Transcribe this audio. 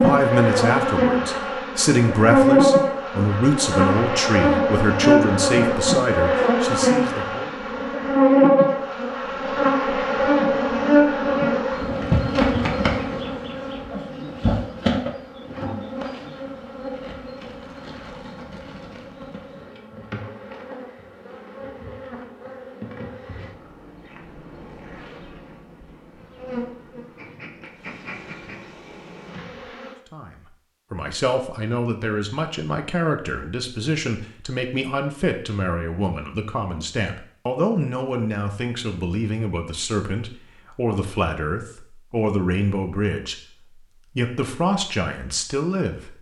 5 minutes afterwards, sitting breathless on the roots of an old tree with her children safe beside her, she sees the... For myself, I know that there is much in my character and disposition to make me unfit to marry a woman of the common stamp. Although no one now thinks of believing about the serpent, or the flat earth, or the rainbow bridge, yet the frost giants still live,